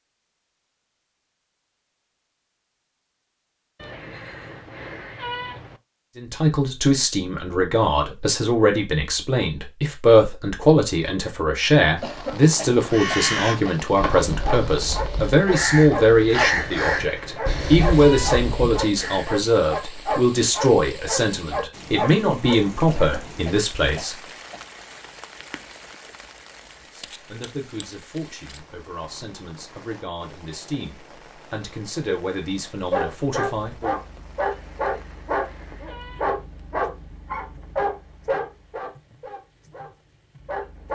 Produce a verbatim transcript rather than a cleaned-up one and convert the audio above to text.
is entitled to esteem and regard, as has already been explained. If birth and quality enter for a share, this still affords us an argument to our present purpose, a very small variation of the object, even where the same qualities are preserved, will destroy a sentiment. It may not be improper, in this place, and of the goods of fortune over our sentiments of regard and esteem, and to consider whether these phenomena fortify or